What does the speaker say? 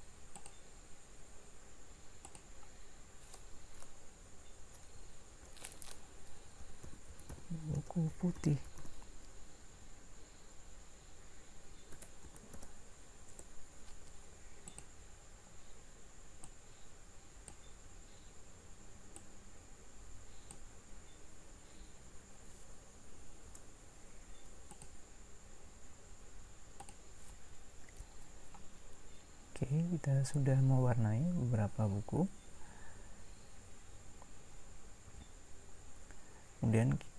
Buku putih. Oke, kita sudah mewarnai beberapa buku. Kemudian